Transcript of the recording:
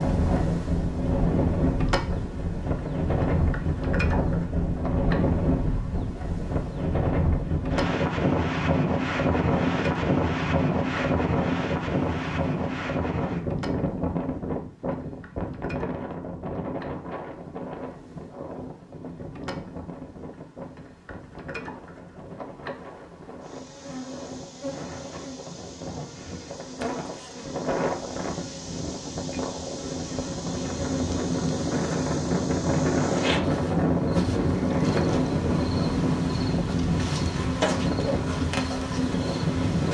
(no speech)